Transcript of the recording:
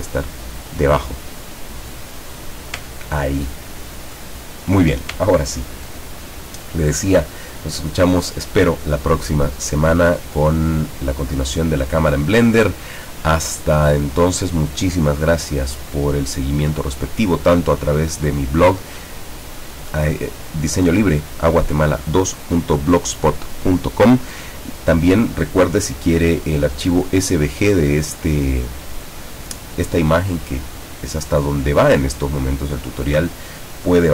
estar debajo. Ahí. Muy bien, ahora sí. Le decía, nos escuchamos, espero, la próxima semana con la continuación de la cámara en Blender. Hasta entonces, muchísimas gracias por el seguimiento respectivo, tanto a través de mi blog Diseño Libre a Guatemala 2.blogspot.com. También recuerde, si quiere el archivo SVG de esta imagen, que es hasta donde va en estos momentos del tutorial, puede